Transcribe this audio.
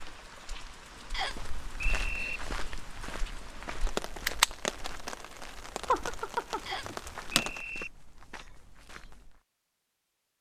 (no speech)